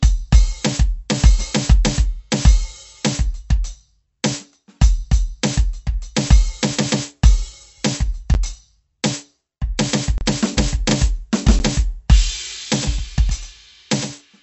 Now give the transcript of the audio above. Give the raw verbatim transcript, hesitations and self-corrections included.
(no speech)